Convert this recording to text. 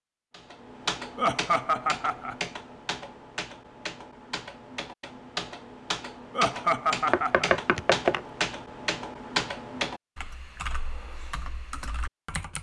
(no speech)